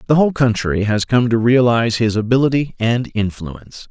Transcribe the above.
The whole country has come to realize his ability and influence.